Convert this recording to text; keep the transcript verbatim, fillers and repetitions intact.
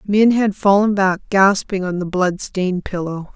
Min had fallen back, gasping on the blood-stained pillow.